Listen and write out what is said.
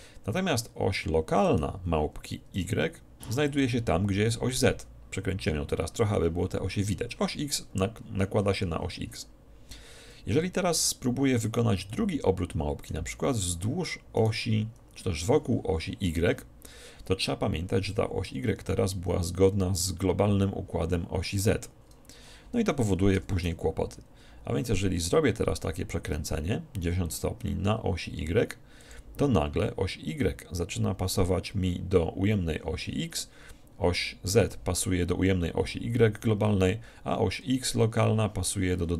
Natomiast oś lokalna małpki y znajduje się tam, gdzie jest oś z. Przekręciłem ją teraz trochę, aby było te osie widać. Oś x nakłada się na oś x. Jeżeli teraz spróbuję wykonać drugi obrót małpki, na przykład wzdłuż osi, czy też wokół osi y, to trzeba pamiętać, że ta oś y teraz była zgodna z globalnym układem osi z. No i to powoduje później kłopoty. A więc jeżeli zrobię teraz takie przekręcenie, 90 stopni na osi y, to nagle oś y zaczyna pasować mi do ujemnej osi x, oś z pasuje do ujemnej osi y globalnej, a oś x lokalna pasuje do